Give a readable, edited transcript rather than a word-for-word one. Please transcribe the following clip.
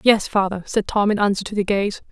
"Yes, father," said Tom in answer to the gaze.